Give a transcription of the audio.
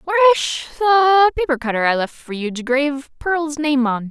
Where's the paper cutter I left for you to grave Pearl's name on?